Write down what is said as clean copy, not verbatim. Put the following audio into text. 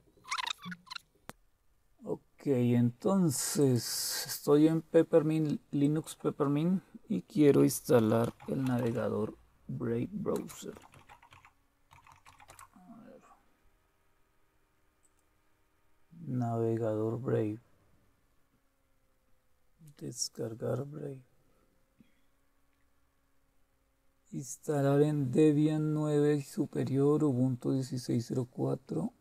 Ok, entonces estoy en Peppermint, Linux Peppermint, y quiero instalar el navegador Brave Browser. A ver. Navegador Brave. Descargar Brave. Instalar en Debian 9 y superior, Ubuntu 16.04,